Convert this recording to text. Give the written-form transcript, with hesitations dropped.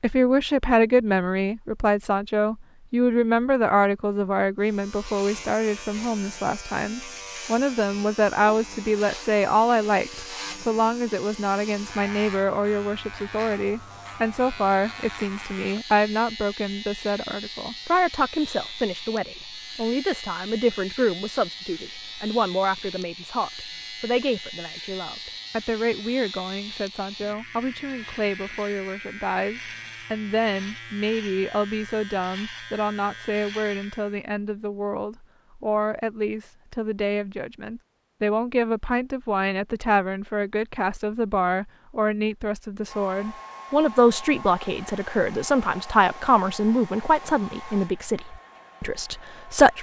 "If your worship had a good memory," replied Sancho, "you would remember the articles of our agreement before we started from home this last time. One of them was that I was to be let say all I liked, so long as it was not against my neighbour or your worship's authority, and so far, it seems to me, I have not broken the said article." Friar Tuck himself finished the wedding, only this time a different groom was substituted, and one more after the maiden's heart, for they gave her the man she loved. "At the rate we are going," said Sancho, "I'll be chewing clay before your worship dies, and then, maybe, I'll be so dumb that I'll not say a word until the end of the world, or, at least, till the day of judgment. They won't give a pint of wine at the tavern for a good cast of the bar, or a neat thrust of the sword." One of those street blockades had occurred that sometimes tie up commerce and movement quite suddenly in the big city. Such